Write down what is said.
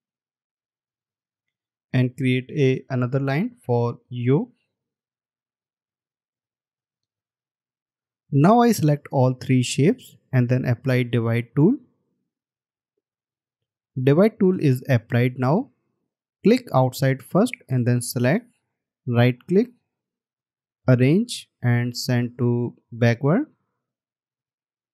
and create another line for yoke. Now I select all three shapes and then apply divide tool. Divide tool is applied now. Click outside first and then select, right click, arrange and send to backward.